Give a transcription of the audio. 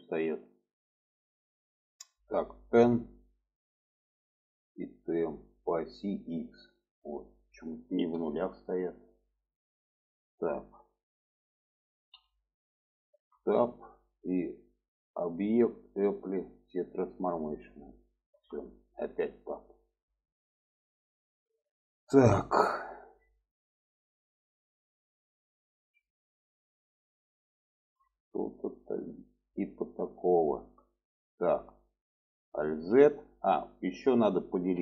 встает. Так, n и t по оси x. Вот. Почему не в нулях стоят. Так. Тап и объект Apple Transformation. Все, опять тап. Так. Что-то типа такого. Так. LZ. Еще надо поделить.